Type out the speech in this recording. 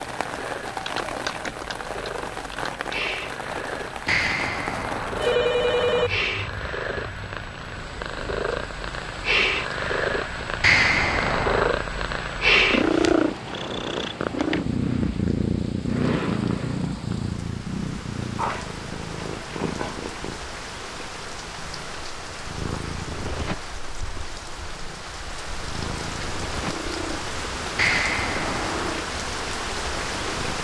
(no speech)